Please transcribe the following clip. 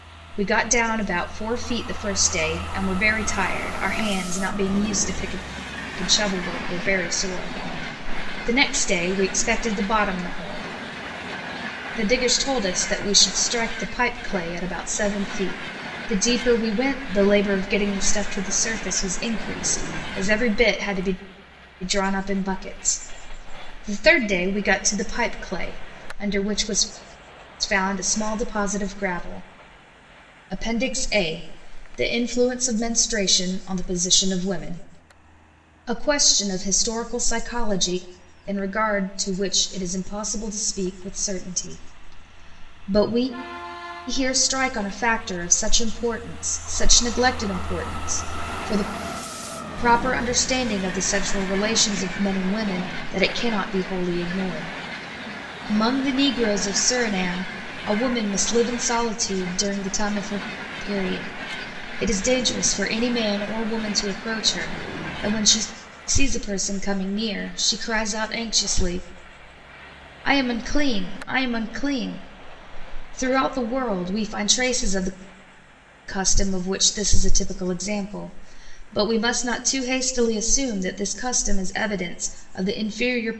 We got down about 4 feet the first day, and were very tired. Our hands, not being used to pick and shovel work, were very sore. The next day we expected to bottom the hole. The diggers told us that we should strike the pipe clay at about 7 feet. The deeper we went, the labor of getting the stuff to the surface was increased, as every bit had to be drawn up in buckets. The third day we got to the pipe clay, under which was found a small deposit of gravel. Appendix A. The influence of menstruation on the position of women. A question of historical psychology in regard to which it is impossible to speak with certainty. But we here strike on a factor of such importance, such neglected importance, for the proper understanding of the sexual relations of men and women, that it cannot be wholly ignored. Among the Negroes of Suriname, a woman must live in solitude during the time of her period. It is dangerous for any man or woman to approach her, and when she sees a person coming near, she cries out anxiously, "I am unclean! I am unclean!" Throughout the world we find traces of the custom of which this is a typical example, but we must not too hastily assume that this custom is evidence of the inferior